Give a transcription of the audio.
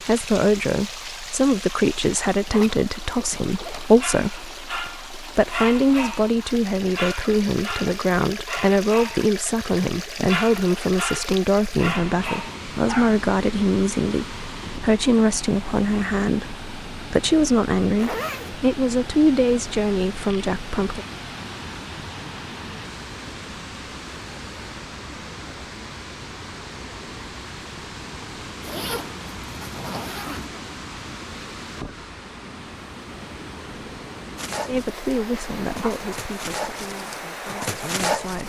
As for Ojo, some of the creatures had attempted to toss him also, but finding his body too heavy, they threw him to the ground, and a row of the imps sat on him and held him from assisting Dorothy in her battle. Ozma regarded him musingly, her chin resting upon her hand, but she was not angry. It was a 2 days' journey from Jack Pumpkin. Gave a clear whistle that brought his people to the inside.